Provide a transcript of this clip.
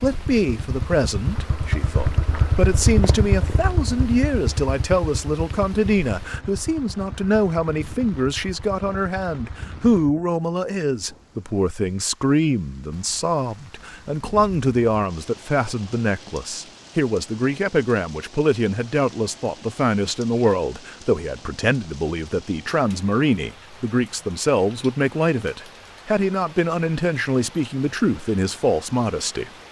Let be for the present, she thought, but it seems to me 1,000 years till I tell this little contadina, who seems not to know how many fingers she's got on her hand, who Romola is. The poor thing screamed and sobbed, and clung to the arms that fastened the necklace. Here was the Greek epigram, which Politian had doubtless thought the finest in the world, though he had pretended to believe that the Transmarini, the Greeks themselves, would make light of it, had he not been unintentionally speaking the truth in his false modesty.